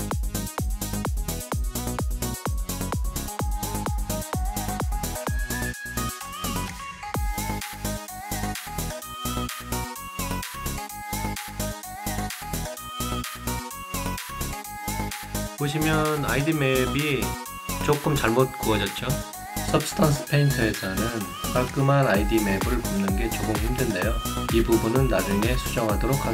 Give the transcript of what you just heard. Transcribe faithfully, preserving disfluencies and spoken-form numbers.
보시면 아이디 맵이 조금 잘못 구워졌죠. 서브스턴스 페인터에서는 깔끔한 아이디 맵을 굽는 게 조금 힘든데요. 이 부분은 나중에 수정하도록 하겠습니다.